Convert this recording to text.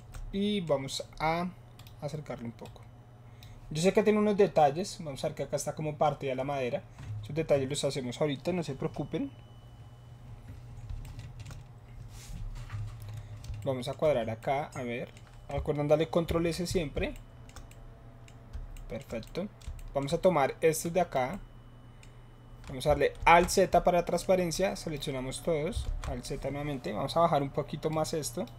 Y vamos a acercarlo un poco. Yo sé que tiene unos detalles. Vamos a ver que acá está como partida la madera. Esos detalles los hacemos ahorita, no se preocupen. Vamos a cuadrar acá, a ver. Recuerden darle control S siempre. Perfecto. Vamos a tomar estos de acá. Vamos a darle Alt Z para transparencia. Seleccionamos todos. Alt Z nuevamente. Vamos a bajar un poquito más esto.